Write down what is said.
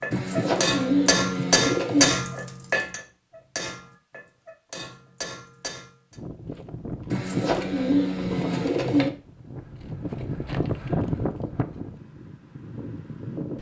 (no speech)